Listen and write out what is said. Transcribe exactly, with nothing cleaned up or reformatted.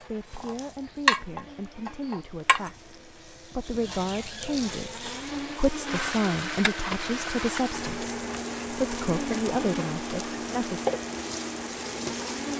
They appear and reappear and continue to attract. But the regard changes, quits the sign and attaches to the substance, its cook and the other domestics necessary.